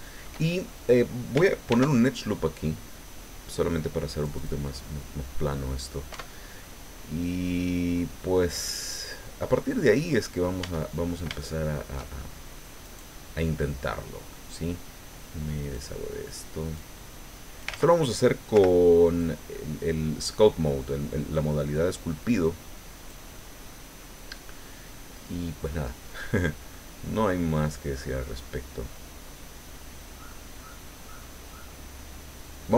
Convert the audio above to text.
Y voy a poner un edge loop aquí, solamente para hacer un poquito más plano esto. Y pues a partir de ahí es que vamos a empezar a intentarlo, ¿sí? Me deshago de esto. Esto lo vamos a hacer con el Sculpt Mode, la modalidad de esculpido. Y pues nada, no hay más que decir al respecto.